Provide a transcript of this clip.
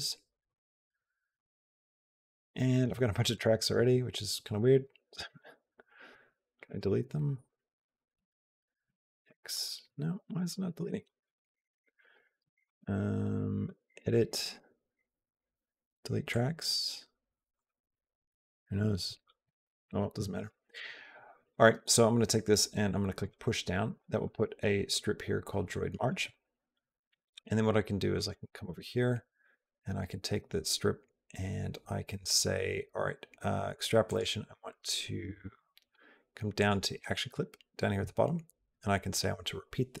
And I've got a bunch of tracks already, which is kind of weird. Can I delete them? X. No, why is it not deleting? Edit. Delete tracks. Who knows? Oh, it doesn't matter. All right, so I'm going to take this and I'm going to click push down. That will put a strip here called Droid March. And then what I can do is I can come over here and I can take that strip and I can say, all right, extrapolation, I want to come down to action clip down here at the bottom. And I can say I want to repeat